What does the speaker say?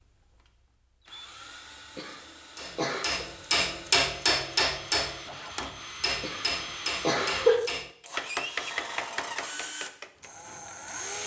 (no speech)